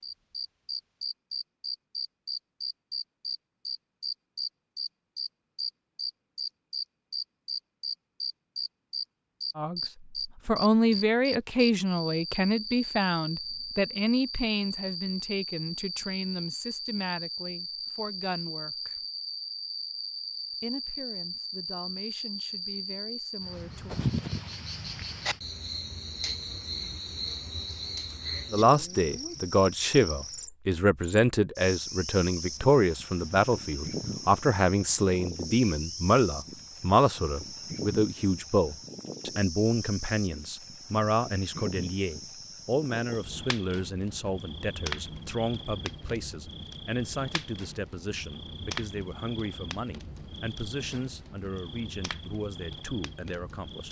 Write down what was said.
Dogs. For only very occasionally can it be found that any pains have been taken to train them systematically for gun work. In appearance, the Dalmatian should be very similar to The last day, the god Shiva is represented as returning victorious from the battlefield after having slain the demon Malla, Malasura, with a huge bow, and boon companions, Mara and his cordelier. All manner of swindlers and insolvent debtors thronged public places and incited to this deposition because they were hungry for money and positions under a regent who was their tool and their accomplice.